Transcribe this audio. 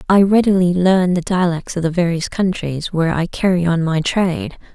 I readily learn the dialects of the various countries where I carry on my trade.